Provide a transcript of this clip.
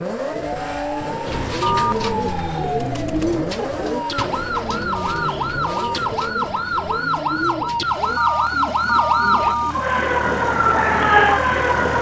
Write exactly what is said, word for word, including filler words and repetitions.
(no speech)